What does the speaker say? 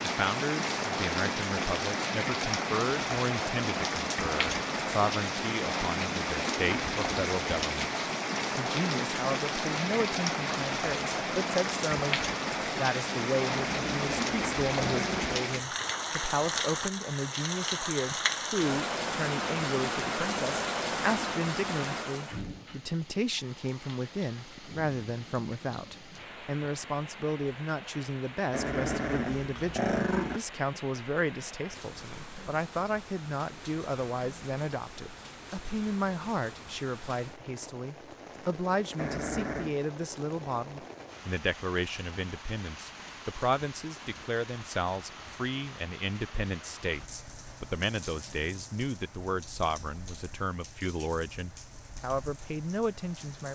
The founders of the American Republic never conferred, nor intended to confer, sovereignty upon either their state or federal governments. The genius, however, paid no attention to my praise, but said sternly, "That is the way in which a genius treats the woman who has betrayed him." The palace opened, and the genius appeared, who, turning angrily to the princess, asked indignantly, "The temptation came from within rather than from without, and the responsibility of not choosing the best rested with the individual." This counsel was very distasteful to me, but I thought I could not do otherwise than adopt it. "A pain in my heart," she replied hastily, "obliged me to seek the aid of this little bottle." In the Declaration of Independence, the provinces declare themselves free and independent states, but the men of those days knew that the word sovereign was a term of feudal origin. However, paid no attention to my